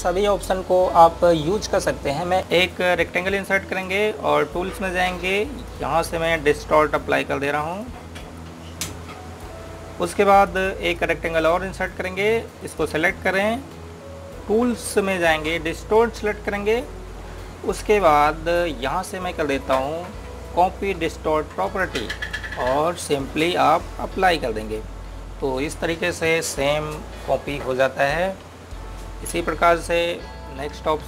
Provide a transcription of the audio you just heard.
सभी ऑप्शन को आप यूज कर सकते हैं। मैं एक रेक्टेंगल इंसर्ट करेंगे और टूल्स में जाएंगे, यहाँ से मैं डिस्टॉर्ट अप्लाई कर दे रहा हूँ। उसके बाद एक रेक्टेंगल और इंसर्ट करेंगे, इसको सेलेक्ट करें, टूल्स में जाएंगे, डिस्टॉर्ट सेलेक्ट करेंगे। उसके बाद यहाँ से मैं कर देता हूँ कॉपी डिस्टॉर्ट प्रॉपर्टी और सिंपली आप अप्लाई कर देंगे। तो इस तरीके से सेम कॉपी हो जाता है। इसी प्रकार से नेक्स्ट ऑप्शन